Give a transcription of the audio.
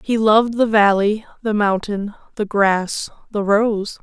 He loved the valley, the mountain, the grass, the rose.